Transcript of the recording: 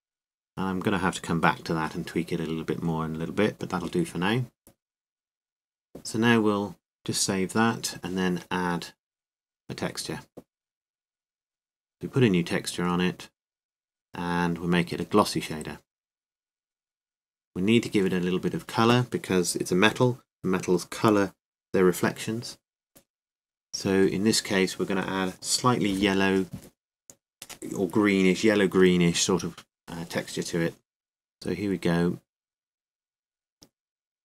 I'm going to have to come back to that and tweak it a little bit more in a little bit, but that'll do for now. So now we'll just save that and then add a texture. We put a new texture on it and we'll make it a glossy shader. We need to give it a little bit of colour because it's a metal. Metals colour their reflections. So in this case we're going to add slightly yellow or greenish, yellow-greenish sort of texture to it. So here we go.